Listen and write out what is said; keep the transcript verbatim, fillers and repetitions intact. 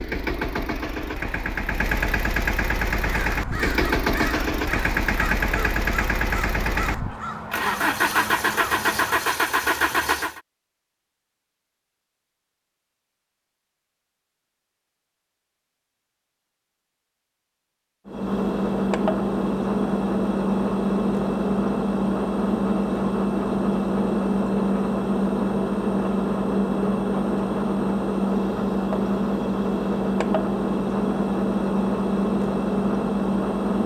(no speech)